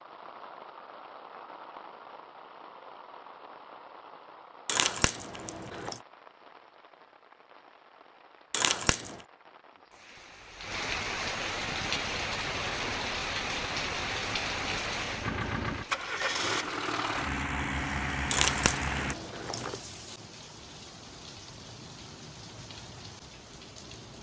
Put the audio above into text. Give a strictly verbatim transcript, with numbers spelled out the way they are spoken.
(no speech)